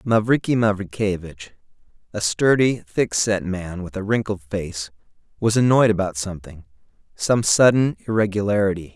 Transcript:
Mavriky Mavrikyevich, a sturdy, thick-set man with a wrinkled face, was annoyed about something, some sudden irregularity